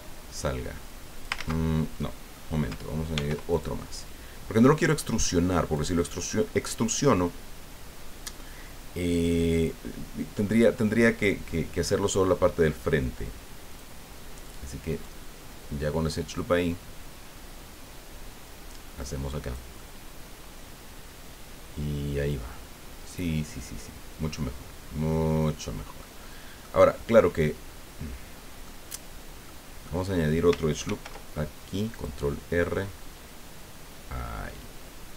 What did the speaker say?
salga. No, momento, vamos a añadir otro más. Porque no lo quiero extrusionar, porque si lo extrusiono, tendría que hacerlo solo la parte del frente. Así que ya con ese edge loop ahí, hacemos acá. Y ahí va. Sí. Mucho mejor. Ahora, claro que vamos a añadir otro edge loop aquí, control R. Ahí.